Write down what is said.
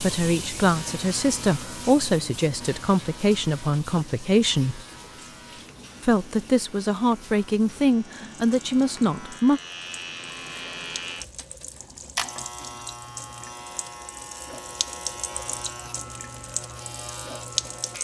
but her each glance at her sister also suggested complication upon complication. Felt that this was a heartbreaking thing, and that she must not